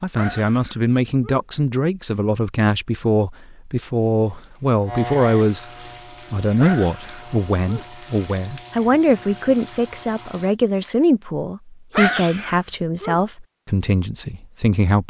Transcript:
I fancy I must have been making ducks and drakes of a lot of cash before I was, I don't know what, or when, or where. I wonder if we couldn't fix up a regular swimming pool, he said half to himself. Contingency, thinking how